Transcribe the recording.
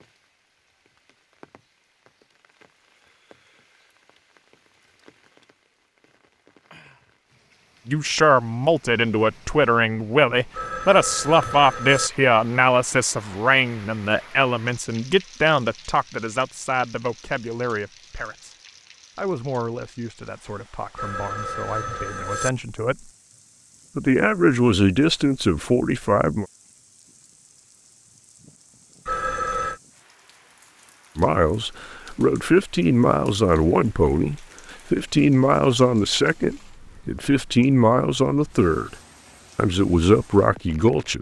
You sure molted into a twittering willy. Let us slough off this here analysis of rain and the elements and get down to talk that is outside the vocabulary of parrots. I was more or less used to that sort of talk from Barnes, so I paid no attention to it. But the average was a distance of 45 miles. Rode 15 miles on one pony, 15 miles on the second, and 15 miles on the third. Sometimes it was up rocky gulches.